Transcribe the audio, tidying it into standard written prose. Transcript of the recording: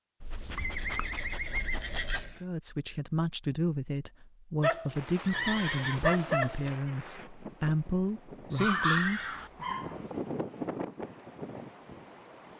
The skirts, which had much to do with it, was of a dignified and imposing appearance, ample, rustling,